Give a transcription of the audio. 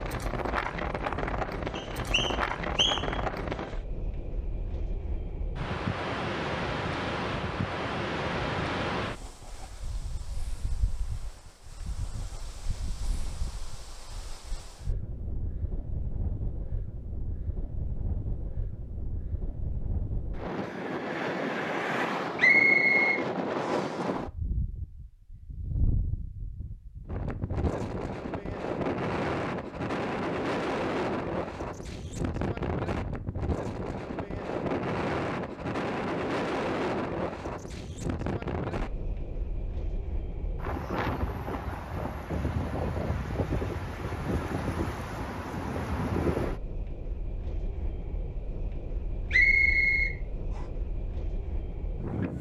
(no speech)